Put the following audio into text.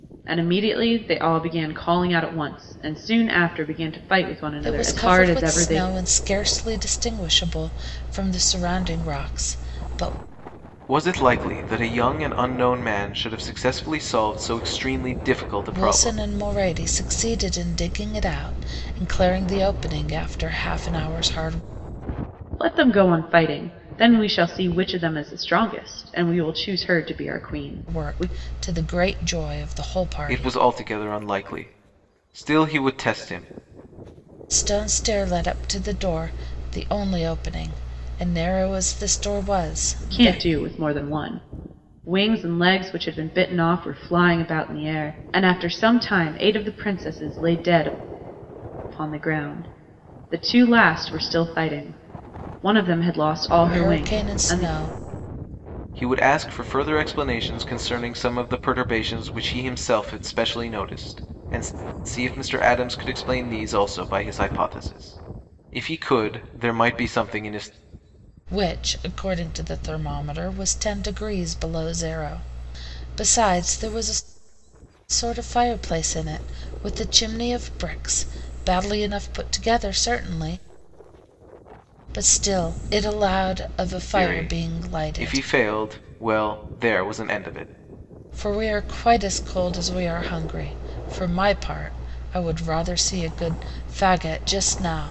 And immediately they all began calling out at once, and soon after began to fight with one another as hard as ever they could. It was covered with snow and scarcely distinguishable from the surrounding rocks, but was it likely that a young and unknown man should have successfully solved so extremely difficult a problem? Wilson and Mulrady succeeded in digging it out and clearing the opening after half an hour's hard work. Let them go on fighting. Then we shall see which of them is the strongest, and we will choose her to be our queen. To the great joy of the whole party. It was altogether unlikely. Still he would test him. Stone stair led up to the door, the only opening, and narrow as this door was. Can't do with more than one. Wings and legs which had been bitten off were flying about in the air, and after some time 8 of the princesses lay dead upon the ground. The 2 last were still fighting. One of them had lost all her wings. Hurricane and snow. He would ask for further explanations concerning some of the perturbations which he himself had specially noticed, and see if Mr. Adams could explain these also by his hypothesis. If he could, there might be something in his... which, according to the thermometer, was 10 degrees below 0. Besides, there was a sort of fireplace in it, with a chimney of bricks, badly enough put together, certainly, but still, it allowed of a fire being lighted. If he failed, well, there was an end of it. For we are quite as cold as we are hungry. For my part, I would rather see a good faggot just now